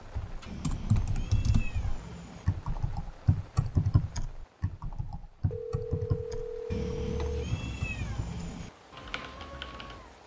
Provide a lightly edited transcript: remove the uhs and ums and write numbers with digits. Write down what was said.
(no speech)